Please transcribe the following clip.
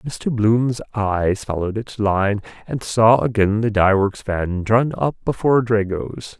Mr. Bloom's eyes followed its line and saw again the Dyeworks van drawn up before Drago's.